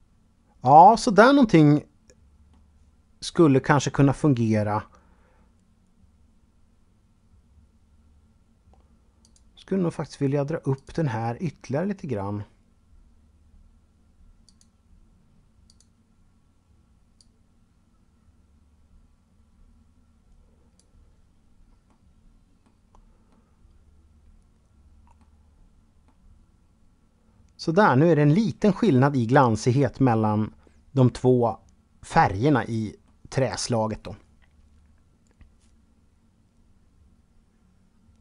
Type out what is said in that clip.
Ja, så där någonting skulle kanske kunna fungera. Skulle nog faktiskt vilja dra upp den här ytterligare lite grann. Så där, nu är det en liten skillnad i glansighet mellan de två färgerna i träslaget då.